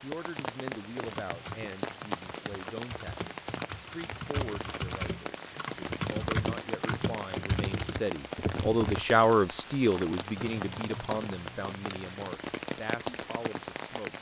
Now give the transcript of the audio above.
He ordered his men to wheel about and, using Slade's own tactics, creep forward with their rifles, which, although not yet refined, remained steady, although the shower of steel that was beginning to beat upon them found many a mark. Vast columns of smoke